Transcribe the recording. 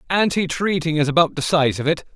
Anti-treating is about the size of it.